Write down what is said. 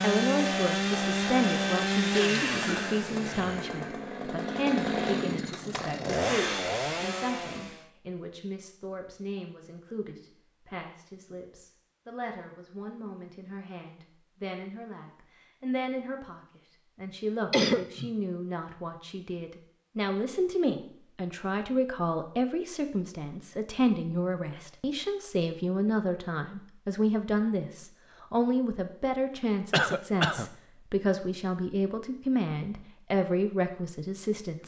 Eleanor's work was suspended while she gained his increasing astonishment, but Henry, beginning to suspect the truth, and something, in which Miss Thorpe's name was included, passed his lips. The letter was one moment in her hand, then in her lap, and then in her pocket, and she looked as if she knew not what she did. "Now listen to me, and try to recall every circumstance attending your arrest. We shall save you another time, as we have done this, only with a better chance of success, because we shall be able to command every requisite assistance.